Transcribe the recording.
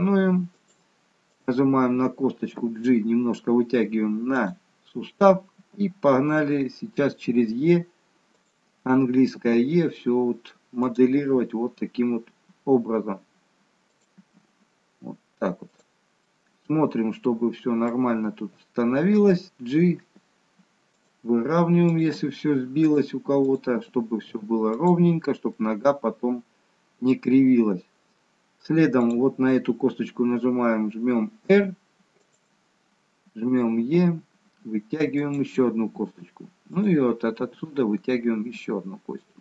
Нажимаем на косточку G, немножко вытягиваем на сустав и погнали сейчас через Е, английское Е, все вот моделировать вот таким вот образом. Вот так вот. Смотрим, чтобы все нормально тут становилось. G. Выравниваем, если все сбилось у кого-то, чтобы все было ровненько, чтобы нога потом не кривилась. Следом вот на эту косточку нажимаем, жмем R, жмем E, вытягиваем еще одну косточку. Ну и вот отсюда вытягиваем еще одну кость.